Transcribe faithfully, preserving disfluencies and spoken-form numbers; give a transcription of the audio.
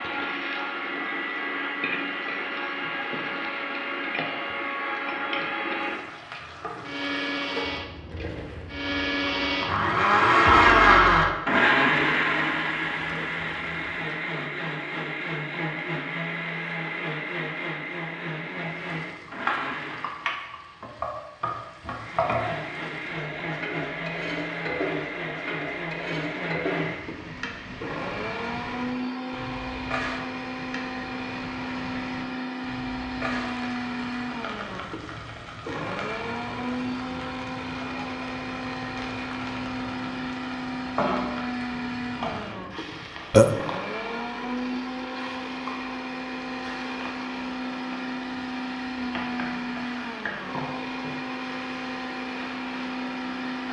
(no speech)